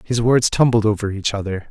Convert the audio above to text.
His words tumbled over each other.